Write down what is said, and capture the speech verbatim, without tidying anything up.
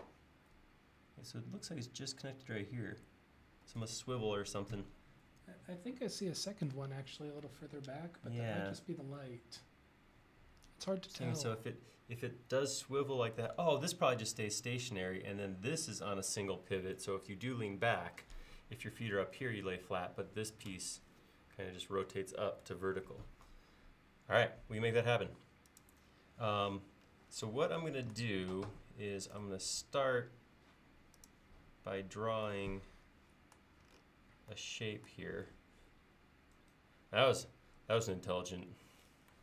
Okay, so it looks like it's just connected right here. Some a swivel or something. I think I see a second one actually a little further back, but yeah. that might just be the light. It's hard to tell. So if it if it does swivel like that, oh, this probably just stays stationary, and then this is on a single pivot. So if you do lean back, if your feet are up here, you lay flat, but this piece kind of just rotates up to vertical. All right, we make that happen. Um, so what I'm going to do is I'm going to start by drawing a shape here. That was that was an intelligent